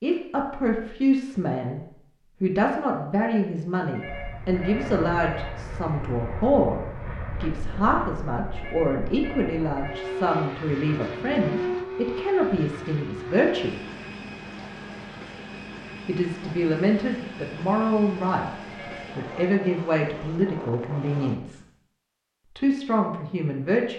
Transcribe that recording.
If a profuse man who does not value his money and gives a large sum to a poor gives half as much or an equally large sum to relieve a friend, it cannot be esteemed as virtue. It is to be lamented that moral right would ever give way to political convenience. Too strong for human virtue,